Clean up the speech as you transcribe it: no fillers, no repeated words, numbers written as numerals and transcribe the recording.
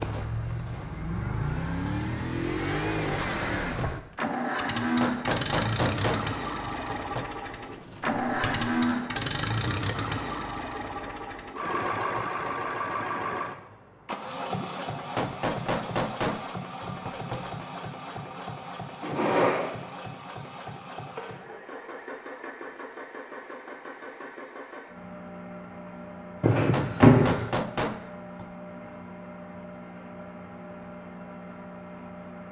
(no speech)